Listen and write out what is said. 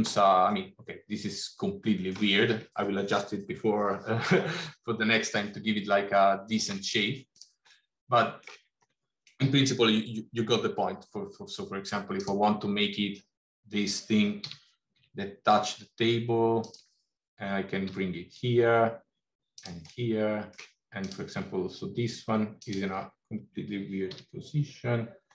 Okay, this is completely weird. I will adjust it before for the next time to give it like a decent shape. But in principle, you got the point. So for example, if I want to make it this thing that touch the table, I can bring it here and here. And for example, so this one is in a completely weird position.